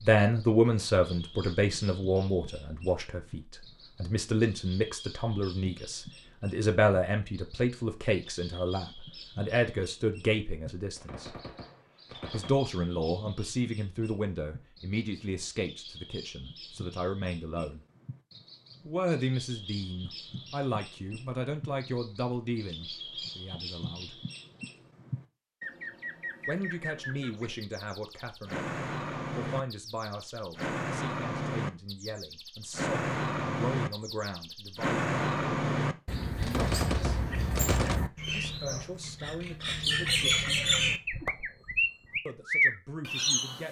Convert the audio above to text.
Then the woman servant brought a basin of warm water and washed her feet, and Mr. Linton mixed a tumbler of negus, and Isabella emptied a plateful of cakes into her lap, and Edgar stood gaping at a distance. His daughter-in-law, on perceiving him through the window, immediately escaped to the kitchen, so that I remained alone. "Worthy Mrs. Dean, I like you, but I don't like your double-dealing," he added aloud. "When would you catch me wishing to have what Catherine or find us by ourselves, seeking entertainment and yelling, and sobbing, and rolling on the ground, dividing Miss Earnshaw scouring the kitchen with a that such a brute as you could get